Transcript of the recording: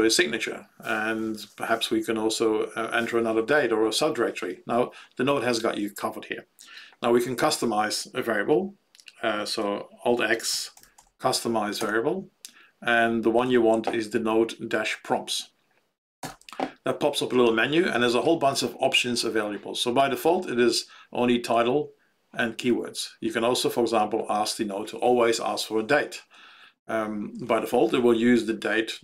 a signature, and perhaps we can also enter another date or a subdirectory. Now the node has got you covered here. Now we can customize a variable, so Alt-X, customize variable, and the one you want is the node-prompts. That pops up a little menu, and there's a whole bunch of options available. So by default it is only title and keywords. You can also, for example, ask the node to always ask for a date. By default it will use the date